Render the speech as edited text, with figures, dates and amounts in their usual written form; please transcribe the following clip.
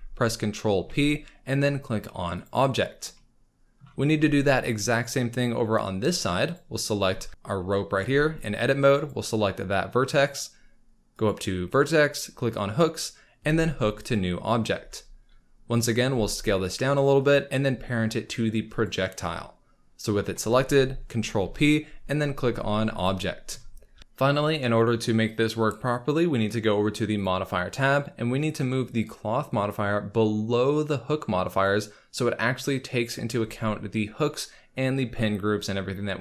press Ctrl P, and then click on Object. We need to do that exact same thing over on this side. We'll select our rope right here. In edit mode, we'll select that vertex, go up to Vertex, click on Hooks, and then Hook to New Object. Once again, we'll scale this down a little bit and then parent it to the projectile. So with it selected, Ctrl P, and then click on Object. Finally, in order to make this work properly, we need to go over to the Modifier tab, and we need to move the Cloth modifier below the Hook modifiers so it actually takes into account the hooks and the pin groups and everything that